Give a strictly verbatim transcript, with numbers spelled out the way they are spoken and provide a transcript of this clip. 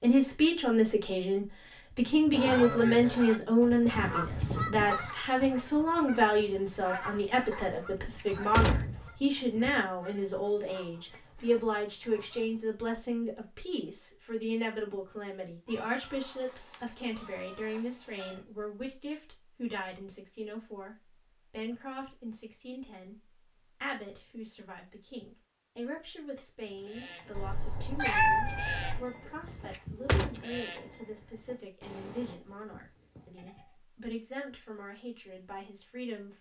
In his speech on this occasion, the king began with lamenting his own unhappiness, that, having so long valued himself on the epithet of the Pacific monarch, he should now, in his old age, be obliged to exchange the blessing of peace for the inevitable calamity. The archbishops of Canterbury during this reign were Whitgift, who died in sixteen oh four, Bancroft in sixteen ten, Abbott, who survived the king. A rupture with Spain, the loss of two reigns, were prospects little agreeable to this pacific and indigent monarch, but exempt from our hatred by his freedom